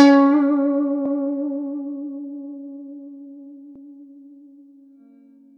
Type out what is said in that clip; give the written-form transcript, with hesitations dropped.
(no speech)